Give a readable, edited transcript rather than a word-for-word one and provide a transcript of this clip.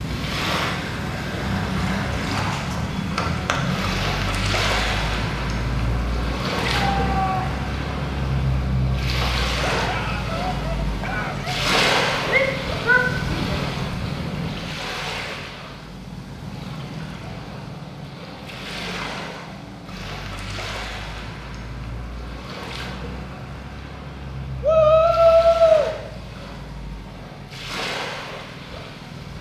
(no speech)